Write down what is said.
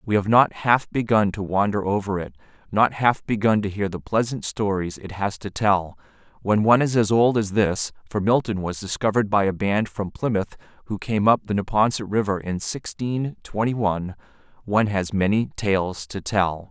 We have not half begun to wander over it, not half begun to hear the pleasant stories it has to tell. When one is as old as this, for Milton was discovered by a band from Plymouth who came up the Neponset River in 1621, one has many tales to tell.